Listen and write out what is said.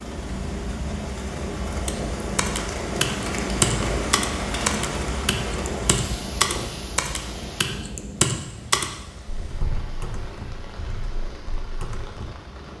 (no speech)